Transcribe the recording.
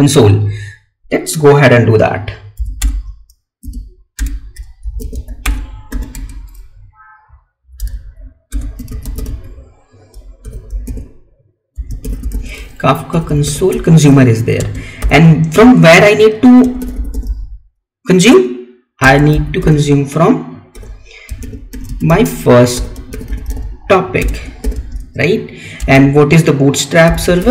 console. Let's go ahead and do that. Kafka console consumer is there, and from where I need to consume? I need to consume from my first topic, right? And what is the Bootstrap server?